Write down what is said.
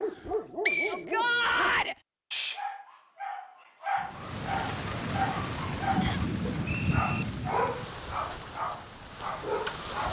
Oh, God!